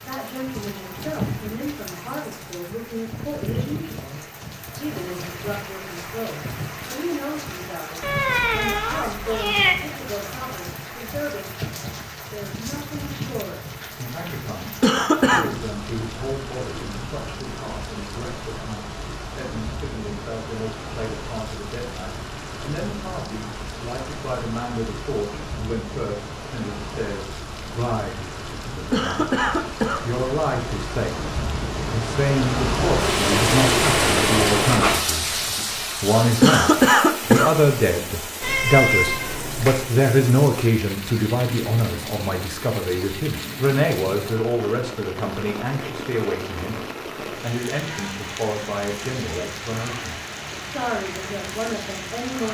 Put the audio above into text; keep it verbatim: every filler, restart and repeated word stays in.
That gentleman himself came in from the harvest field looking as cold as usual. Stephen is his rough working clothes, so he knows he's out of it. When the house goes into the conference, preserving, there's nothing short. In Mexican, them to whole quarters in the trucks to the car and the rest of the time, Edmund fitting himself in order to play the part of the dead man. And then the party, lighted by the man with the torch, who went first, and the stairs. Right. Your life is safe. The same with Forrest is not happening all the time. One is mad, the other dead. Doubtless, but there is no occasion to divide the honors of my discovery with him. Renee was, with all the rest of the company, anxiously awaiting him, and his entrance was followed by a general explanation. Sorry to get one of them any more